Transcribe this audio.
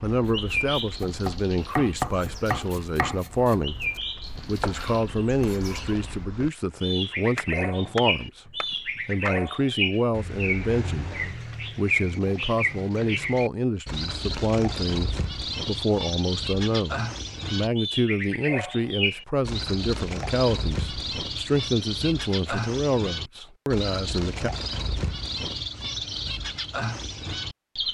The number of establishments has been increased by specialization of farming, which has called for many industries to produce the things once made on farms, and by increasing wealth and invention, which has made possible many small industries supplying things before almost unknown. The magnitude of the industry and its presence in different localities strengthens its influence with the railroads, organized in the